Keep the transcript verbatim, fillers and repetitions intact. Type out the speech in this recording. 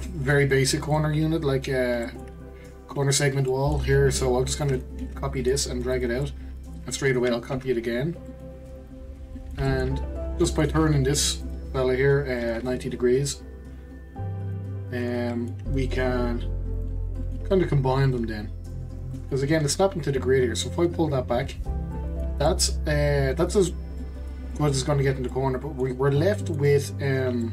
very basic corner unit, like a corner segment wall here. So I'm just going to copy this and drag it out, and straight away I'll copy it again. And just by turning this fella here at uh, ninety degrees, um, we can kind of combine them then. Because again, it's snapping to the grid here. So if I pull that back, that's uh, that's as good as it's going to get in the corner. But we, we're left with um,